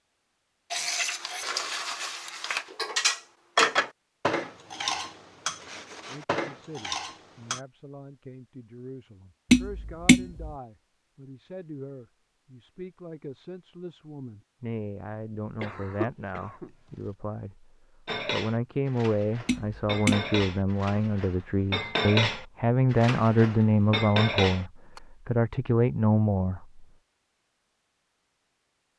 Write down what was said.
City, when Absalom came to Jerusalem. Curse God and die. But he said to her, You speak like a senseless woman. Nay, I don't know for that now, he replied. But when I came away, I saw one or two of them lying under the trees. They, having then uttered the name of Valancourt, could articulate no more.